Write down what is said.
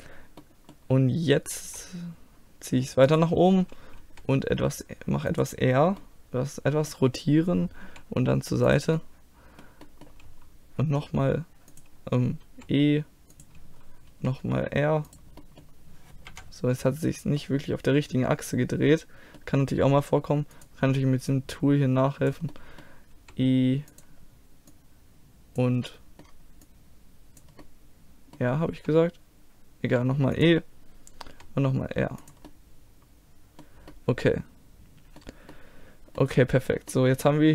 Und jetzt ziehe ich es weiter nach oben und mache etwas R, etwas rotieren und dann zur Seite. Und nochmal E, nochmal R. So, jetzt hat es sich nicht wirklich auf der richtigen Achse gedreht. Kann natürlich auch mal vorkommen. Kann natürlich mit diesem Tool hier nachhelfen. E und R habe ich gesagt. Egal, nochmal E und nochmal R. Okay. Okay, perfekt. So, jetzt haben wir